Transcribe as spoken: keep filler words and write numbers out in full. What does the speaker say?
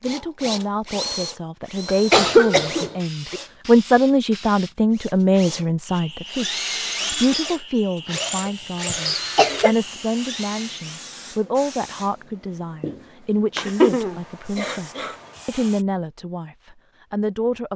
The little girl now thought to herself that her days were surely at an end, when suddenly she found a thing to amaze her inside the fish. Beautiful fields and fine gardens, and a splendid mansion, with all that heart could desire, in which she lived like a princess, taking Nennella to wife, and the daughter of